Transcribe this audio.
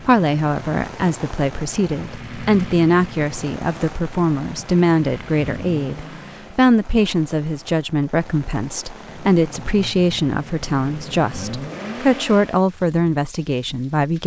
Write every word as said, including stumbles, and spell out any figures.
Parley, however, as the play proceeded, and the inaccuracy of the performers demanded greater aid, found the patience of his judgment recompensed, and its appreciation of her talents just, cut short all further investigation by beginning.